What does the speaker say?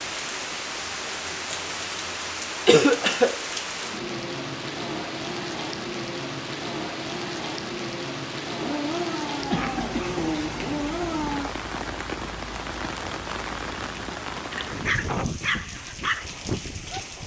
(no speech)